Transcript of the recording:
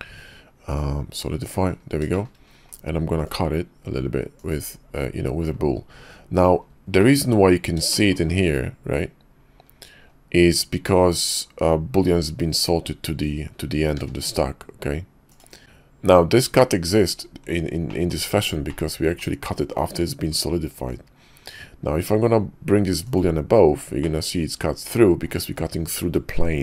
solidify. There we go. And I'm going to cut it a little bit with, you know, with a bool. Now, the reason why you can see it in here, right, is because Boolean has been sorted to the end of the stack, okay? Now, this cut exists in this fashion because we actually cut it after it's been solidified. Now, if I'm going to bring this Boolean above, you're going to see it's cut through because we're cutting through the plane.